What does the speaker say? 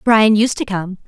Brian used to come.